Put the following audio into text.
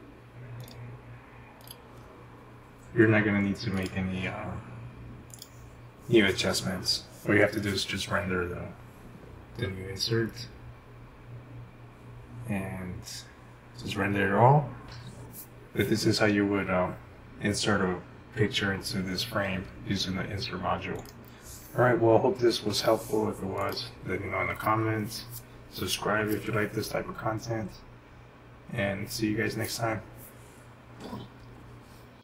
you're not going to need to make any new adjustments. All you have to do is just render the new insert and just render it all. But this is how you would insert a picture into this frame using the insert module. Alright, well, I hope this was helpful. If it was, let me know in the comments. Subscribe if you like this type of content. And see you guys next time.